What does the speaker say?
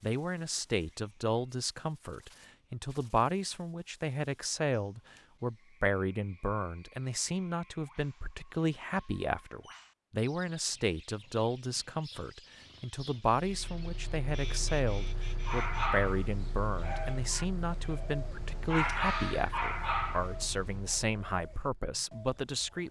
They were in a state of dull discomfort until the bodies from which they had exhaled were buried and burned, and they seemed not to have been particularly happy afterward. They were in a state of dull discomfort until the bodies from which they had exhaled were buried and burned, and they seemed not to have been particularly happy afterward, serving the same high purpose, but the discrete